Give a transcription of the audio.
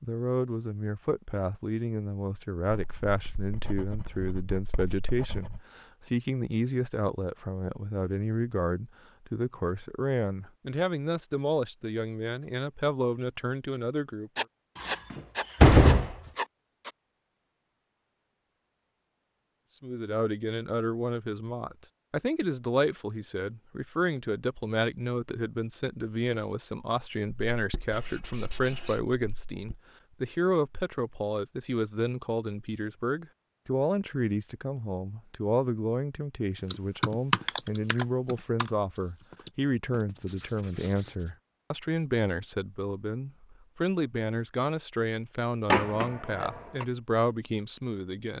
The road was a mere footpath leading in the most erratic fashion into and through the dense vegetation, seeking the easiest outlet from it without any regard to the course it ran. And having thus demolished the young man, Anna Pavlovna turned to another group. Smooth it out again and utter one of his mots. "I think it is delightful," he said, referring to a diplomatic note that had been sent to Vienna with some Austrian banners captured from the French by Wittgenstein, the hero of Petropol, as he was then called in Petersburg. "To all entreaties to come home, to all the glowing temptations which home and innumerable friends offer, he returns the determined answer." "Austrian banners," said Bilibin. "Friendly banners gone astray and found on a wrong path," and his brow became smooth again.